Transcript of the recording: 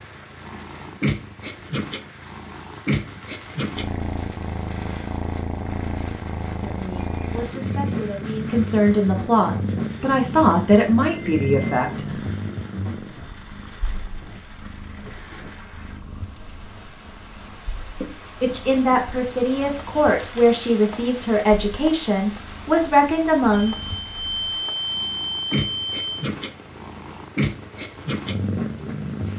Was suspected of being concerned in the plot. But I thought that it might be the effect. Which in that perfidious court where she received her education was reckoned among